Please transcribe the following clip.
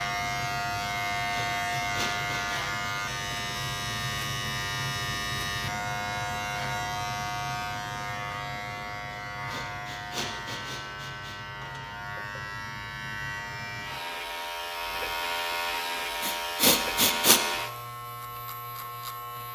(no speech)